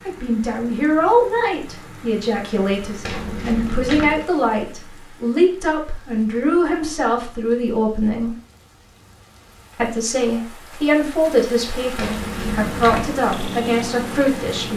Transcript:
"I've been down here all night," he ejaculated, and putting out the light, leaped up and drew himself through the opening. Had to say, he unfolded his paper and propped it up against a fruit dish